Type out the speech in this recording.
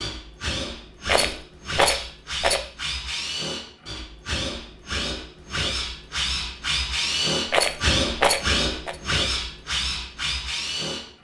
(no speech)